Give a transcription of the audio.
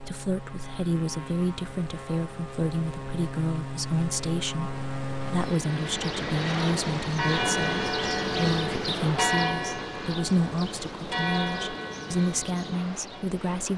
To flirt with Hetty was a very different affair from flirting with a pretty girl of his own station. That was understood to be an amusement on both sides, or if it became serious, there was no obstacle to marriage. In the Scatlings, where the grassy